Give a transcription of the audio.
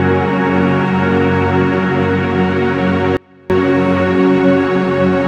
(no speech)